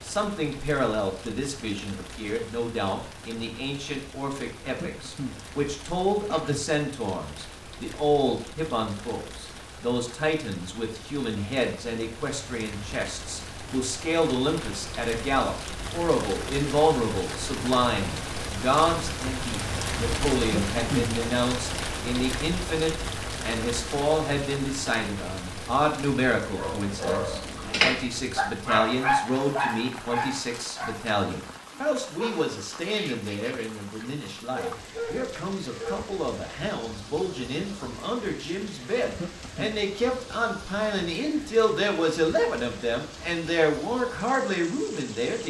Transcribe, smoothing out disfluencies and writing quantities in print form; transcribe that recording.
Something parallel to this vision appeared, no doubt, in the ancient Orphic epics, which told of the centaurs, the old hipponthos, those titans with human heads and equestrian chests, who scaled Olympus at a gallop, horrible, invulnerable, sublime, gods indeed. Napoleon had been denounced in the infinite, and his fall had been decided on. Odd numerical coincidence. 26 battalions rode to meet 26 battalions. Whilst we was a-standing there in the diminished light, here comes a couple of the hounds bulging in from under Jim's bed, and they kept on piling in till there was 11 of them, and there warn't hardly room in there to